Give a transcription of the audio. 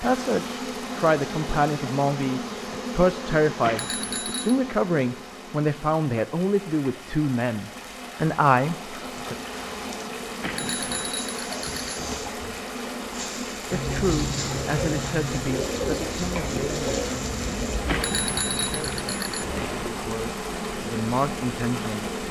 Faster, cried the companions of Monvi, at first terrified, but soon recovering when they found they had only to do with 2 men. And I... It's true, as it is said to be, that the king of the marked intention